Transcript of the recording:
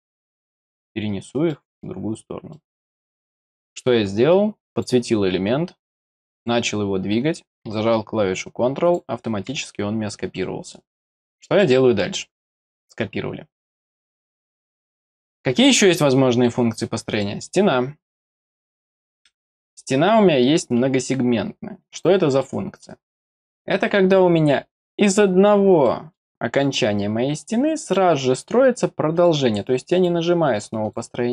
перенесу их в другую сторону. Что я сделал? Подсветил элемент, начал его двигать, зажал клавишу Ctrl, автоматически он у меня скопировался. Что я делаю дальше? Скопировали. Какие еще есть возможные функции построения? Стена. Стена у меня есть многосегментная. Что это за функция? Это когда у меня из одного окончания моей стены сразу же строится продолжение. То есть я не нажимаю снова построение